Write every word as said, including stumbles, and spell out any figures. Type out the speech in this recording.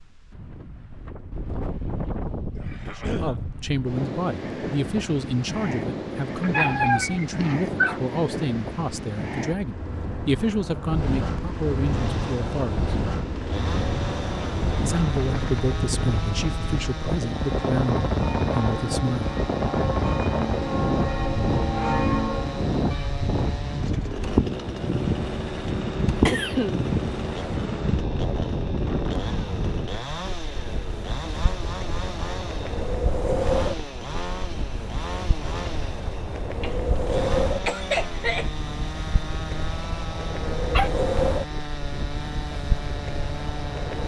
Of Chamberlain's body. The officials in charge of it have come down on the same train with us. We're all staying across there at the Dragon. The officials have gone to make the proper arrangements with your authorities. The sound of a laughter broke the spell. The chief official present looked around him with a smile.